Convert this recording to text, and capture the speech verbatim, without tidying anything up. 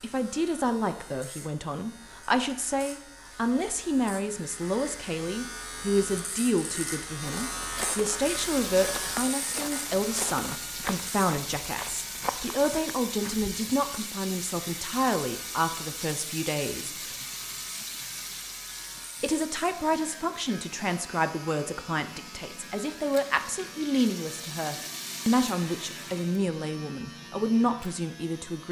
If I did as I like, though, he went on, I should say, unless he marries Miss Lois Cayley, who is a deal too good for him, the estate shall revert to Kynaxton's eldest son, a confounded jackass. The urbane old gentleman did not confine himself entirely after the first few days. It is a typewriter's function to transcribe the words a client dictates, as if they were absolutely meaningless to her, a matter on which, as a mere laywoman, I would not presume either to agree